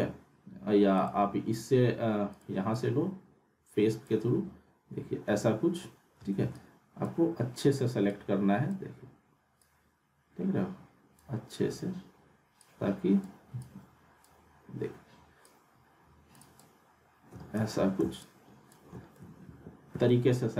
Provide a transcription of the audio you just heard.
या आप इससे यहाँ से लो फेस के थ्रू, देखिए ऐसा कुछ, ठीक है। आपको अच्छे से सेलेक्ट करना है, देखिए ठीक है, अच्छे से, ताकि देख ऐसा कुछ तरीके से